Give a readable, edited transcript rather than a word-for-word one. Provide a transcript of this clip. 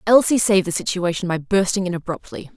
Elsie saved the situation by bursting in abruptly.